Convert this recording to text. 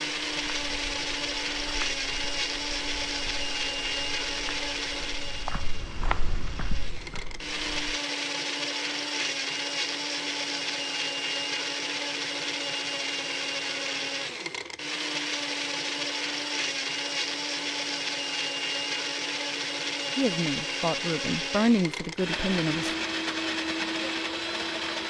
Give me, thought Reuben, burning for the good opinion of his